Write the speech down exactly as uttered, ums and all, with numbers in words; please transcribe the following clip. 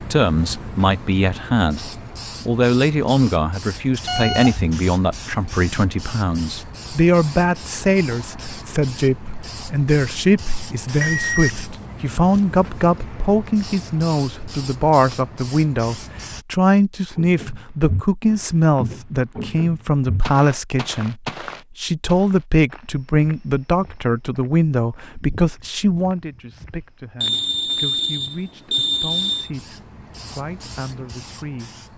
terms might be at hand, although Lady Ongar had refused to pay anything beyond that trumpery twenty pounds. "They are bad sailors," said Jip, "and their ship is very swift." He found Gub-Gub poking his nose through the bars of the window, trying to sniff the cooking smells that came from the palace kitchen. She told the pig to bring the doctor to the window because she wanted to speak to him, till he reached a stone seat right under the tree.